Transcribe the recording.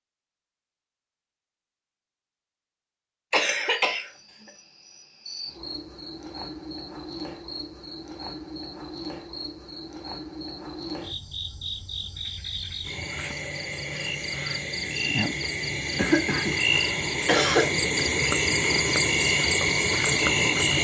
Yep.